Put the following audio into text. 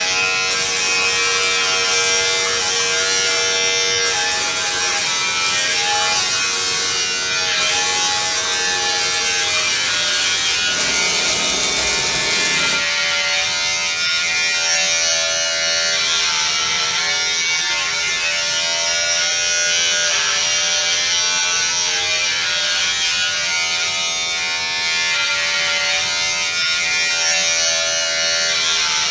(no speech)